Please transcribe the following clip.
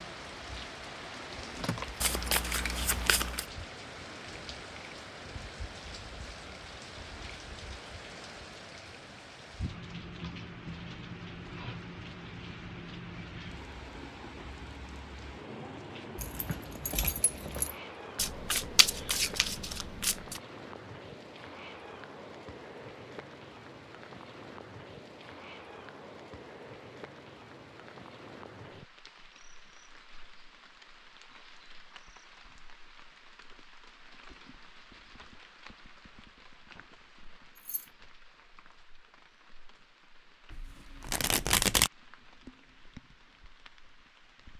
(no speech)